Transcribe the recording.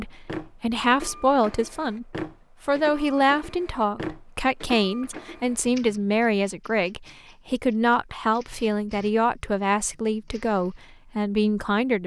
and half spoilt his fun. For though he laughed and talked, cut canes, and seemed as merry as a grig, he could not help feeling that he ought to have asked leave to go, and been kinder to